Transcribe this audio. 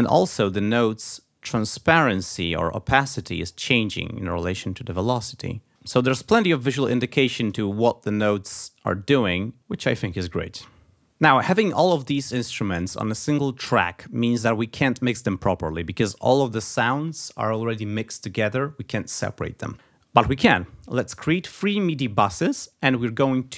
And also the node's transparency or opacity is changing in relation to the velocity. So there's plenty of visual indication to what the nodes are doing, which I think is great. Now, having all of these instruments on a single track means that we can't mix them properly because all of the sounds are already mixed together. We can't separate them. But we can. Let's create 3 MIDI buses and we're going